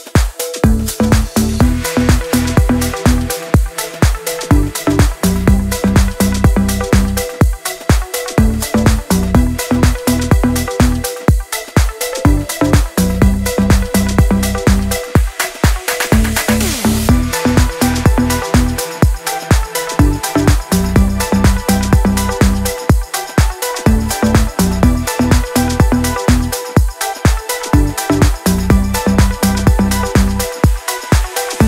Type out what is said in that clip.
(no speech)